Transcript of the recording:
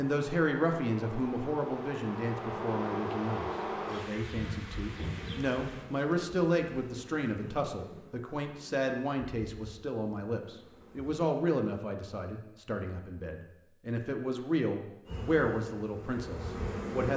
And those hairy ruffians of whom a horrible vision danced before my waking eyes. Were they fancied too? No, my wrist still ached with the strain of a tussle. The quaint, sad wine taste was still on my lips. It was all real enough, I decided, starting up in bed. And if it was real, where was the little princess? What had